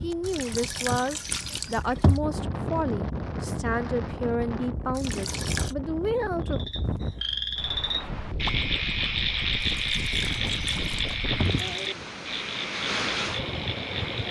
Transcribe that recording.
He knew this was the utmost folly to stand up here and be pounded, but the way out of